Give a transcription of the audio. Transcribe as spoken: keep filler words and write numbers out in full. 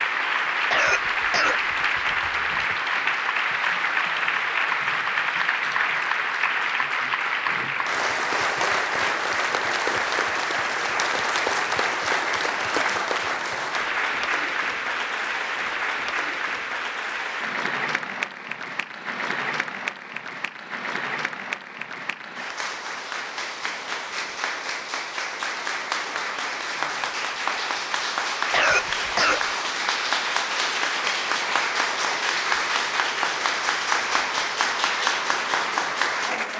(no speech)